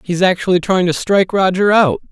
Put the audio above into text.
He's actually trying to strike Roger out.